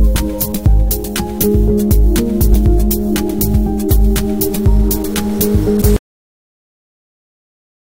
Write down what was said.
(no speech)